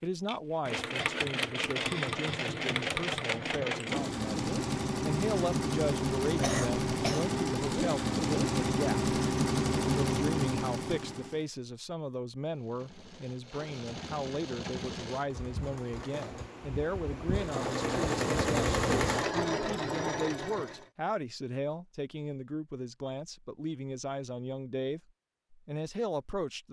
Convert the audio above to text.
It is not wise for a stranger to show too much interest in the personal affairs of non-residents, and Hale left the judge berating them and went to the hotel to facilitate the gap. Little dreaming how fixed the faces of some of those men were in his brain, and how later they were to rise in his memory again. And there, with a grin on his previously scratched face, he repeated young Dave's words. "Howdy," said Hale, taking in the group with his glance, but leaving his eyes on young Dave. And as Hale approached